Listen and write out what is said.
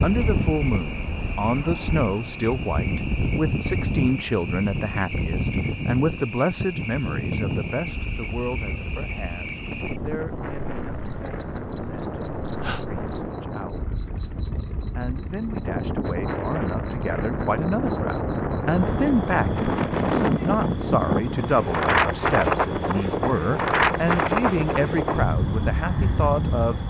Under the full moon, on the snow still white, with 16 children at the happiest, and with the blessed memories of the best the world has ever had, there can be nothing better than romantic and free such hours. And then we dashed away far enough to gather quite another crowd, and then back to the place, not sorry to double our steps if need were, and leaving every crowd with a happy thought of